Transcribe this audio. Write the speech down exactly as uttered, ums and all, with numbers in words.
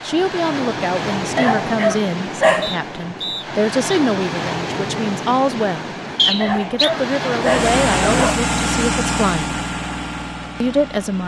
"She'll be on the lookout when the steamer comes in," said the captain. "There's a signal we've arranged, which means all's well, and when we get up the river a little way, I always look to see if it's flying." I viewed it as a